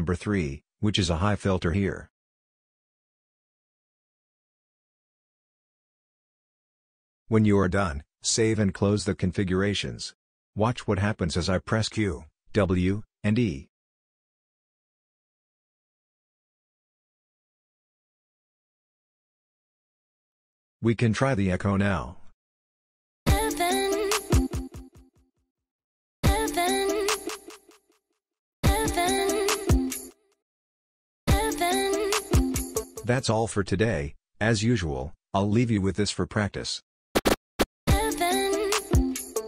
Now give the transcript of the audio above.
Number 3, which is a high filter here. When you are done, save and close the configurations. Watch what happens as I press Q, W, and E. We can try the echo now. That's all for today. As usual, I'll leave you with this for practice.